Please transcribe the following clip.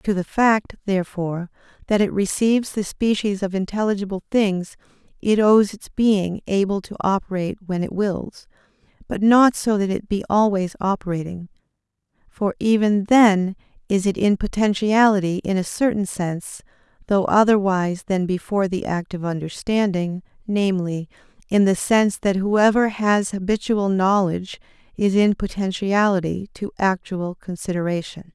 to the fact, therefore, that it receives the species of intelligible things, it owes its being able to operate when it wills, but not so that it be always operating. For even then is it in potentiality in a certain sense, though otherwise than before the act of understanding, namely, in the sense that whoever has habitual knowledge is in potentiality to actual consideration.